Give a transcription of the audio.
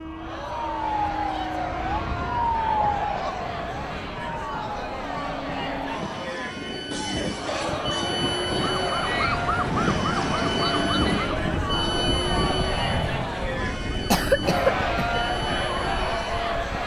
(no speech)